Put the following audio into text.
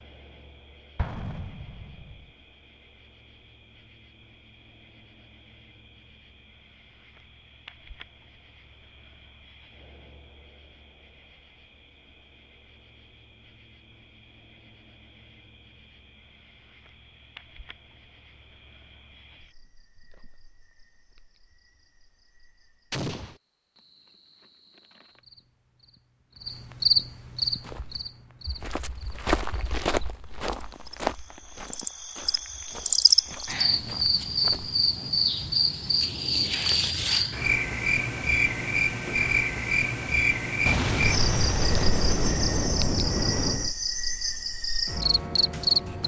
(no speech)